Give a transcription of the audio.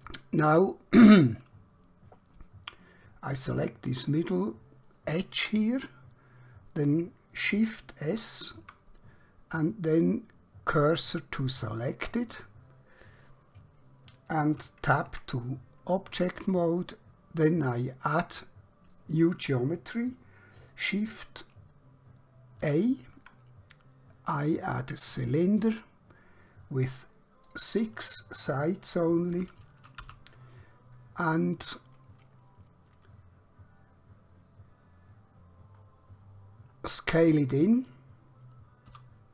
Now I select this middle edge here, then Shift S and then cursor to selected and tap to object mode. Then I add new geometry, Shift A, I add a cylinder with 6 sides only, and scale it in